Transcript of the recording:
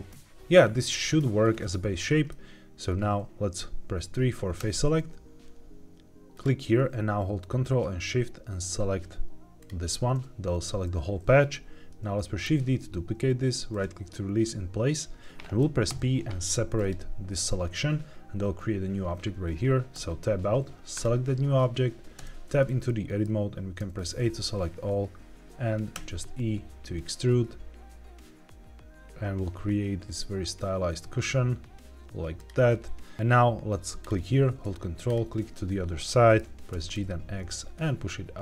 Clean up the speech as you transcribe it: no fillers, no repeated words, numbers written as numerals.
Yeah, this should work as a base shape. So now let's press 3 for face select. Click here and now hold Ctrl and Shift and select this one. That'll select the whole patch. Now let's press Shift D to duplicate this, right click to release in place, and we'll press P and separate this selection, and they'll create a new object right here. So tab out, select that new object, tab into the edit mode, and we can press A to select all and just E to extrude, and we'll create this very stylized cushion like that. And now let's click here, hold Ctrl, click to the other side, press G then X and push it